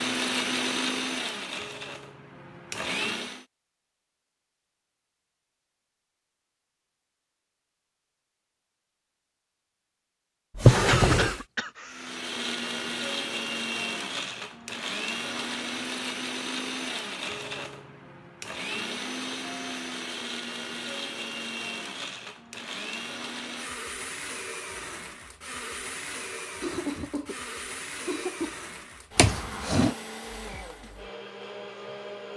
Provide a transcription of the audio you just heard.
(no speech)